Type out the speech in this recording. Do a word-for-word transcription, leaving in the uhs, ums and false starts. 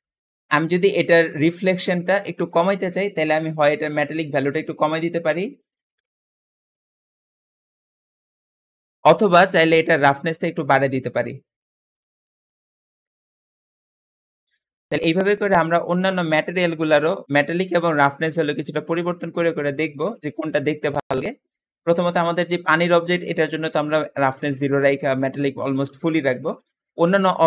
আমি যদি এটার রিফ্লেকশনটা একটু কমাইতে চাই তাহলে আমি হয় এটার মেটালিক ভ্যালুটা একটু কমাই দিতে পারি, অথবা চাইলে এটার রাফনেসটা একটু বাড়িয়ে দিতে পারি। তাহলে এইভাবে করে আমরা অন্যান্য ম্যাটেরিয়ালগুলোরও মেটালিক এবং রাফনেস ভ্যালু কিছুটা পরিবর্তন করে করে দেখব যে কোনটা দেখতে ভালো লাগে। প্রথমত আমাদের যে পানির অবজেক্ট, এটার জন্য তো আমরা রাফনেস জিরো রাখা, মেটালিক অলমোস্ট ফুলি রাখবো। অন্যান্য